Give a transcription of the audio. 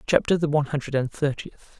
Chapter the 130th.